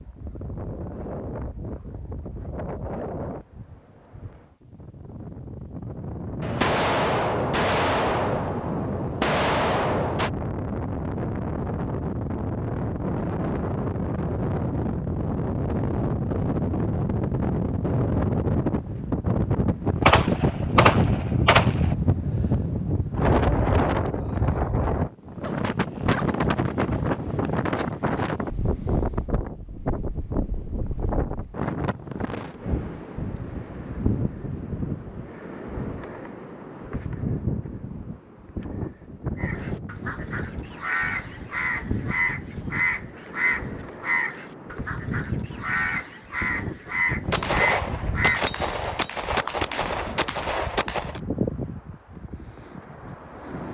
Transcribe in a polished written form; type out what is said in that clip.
(no speech)